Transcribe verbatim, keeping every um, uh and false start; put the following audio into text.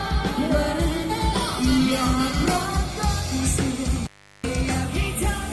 (no speech)